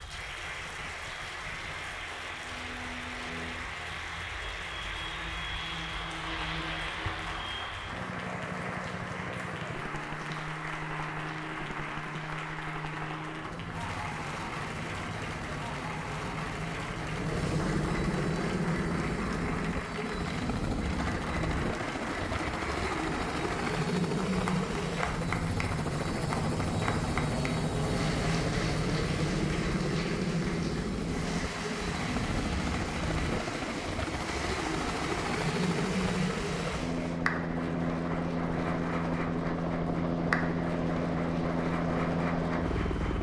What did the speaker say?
(no speech)